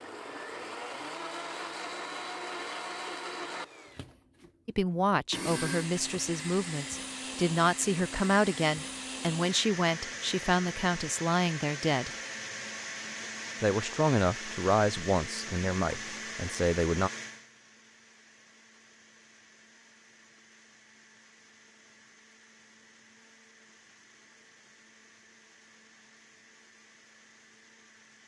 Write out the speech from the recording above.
Keeping watch over her mistress's movements, did not see her come out again, and when she went, she found the Countess lying there dead. They were strong enough to rise once in their might, and say they would not.